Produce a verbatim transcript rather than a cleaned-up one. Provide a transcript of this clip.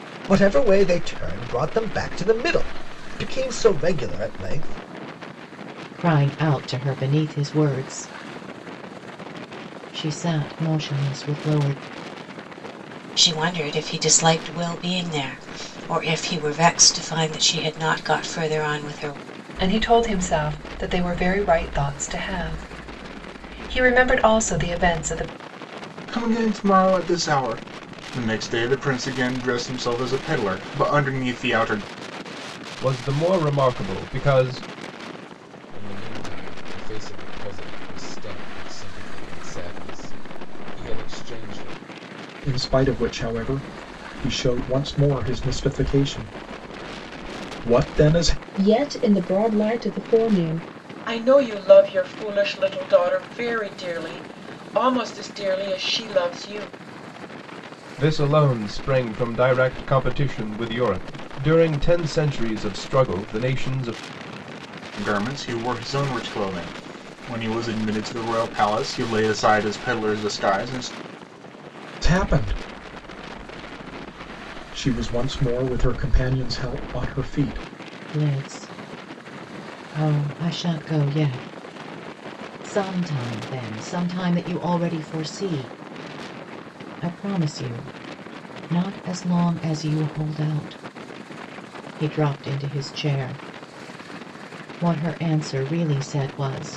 Whatever way they turned brought them back to the middle. It became so regular at length. Crying out to her beneath his words, she sat motionless with lowered. She wondered if he disliked Will being there, or if he were vexed to find that she had not got further on with her. And he told himself that they were very right thoughts to have. He remembered also the events of the... Come again tomorrow at this hour. The next day the prince again dressed himself as a peddler, but underneath the outer... was the more remarkable because... In the meantime, the face of the president was stamped with sympathy and sadness. He had exchanged it. In spite of which, however, he showed once more his mystification. What then is... Yet in the broad light of the forenoon... I know you love your foolish little daughter very dearly, almost as dearly as she loves you. This alone sprang from direct competition with Europe. During ten centuries of struggle, the nations of garments, he wore his own rich clothing. When he was admitted to the royal palace, he laid aside his peddler's disguise and... What's happened? She was once more, with her companion's help, on her feet. Liz. Oh, I shan't go yet. Sometime, then, sometime that you already foresee. I promise you, not as long as you hold out. He dropped into his chair. What her answer really said was,